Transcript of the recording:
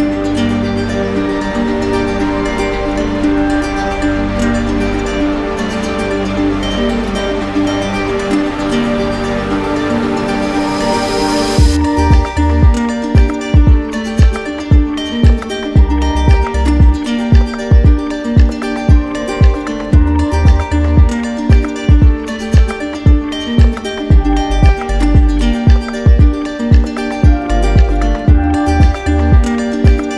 (no speech)